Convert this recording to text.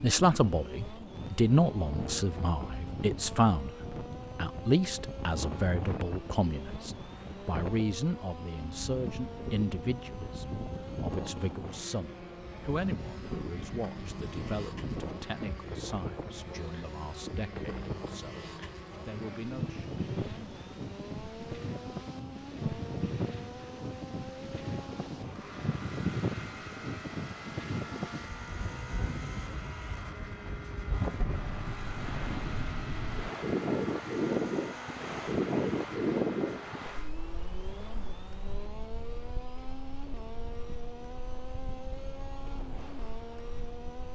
This latter body did not long survive its founder, at least as a veritable communist, by reason of the insurgent individualism of its vigorous son. To anyone who has watched the development of technical science during the last decade or so, there will be no